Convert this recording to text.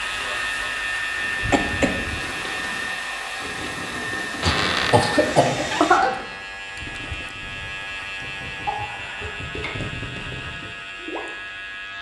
(no speech)